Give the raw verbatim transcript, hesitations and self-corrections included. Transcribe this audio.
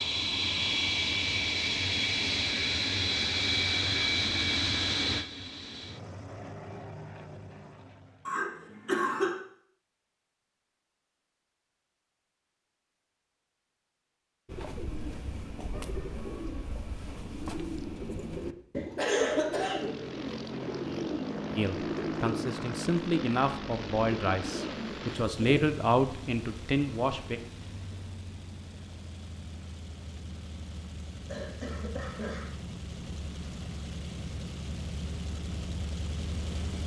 Meal consisting simply enough of boiled rice, which was ladled out into tin wash basin.